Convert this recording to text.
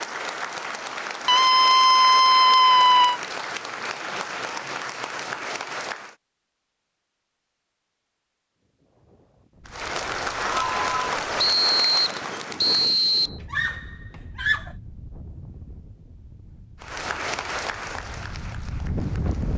(no speech)